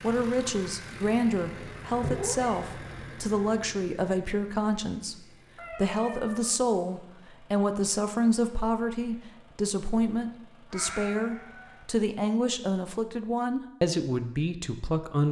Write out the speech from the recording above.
What are riches, grandeur, health itself, to the luxury of a pure conscience, the health of the soul, and what the sufferings of poverty, disappointment, despair, to the anguish of an afflicted one? As it would be to pluck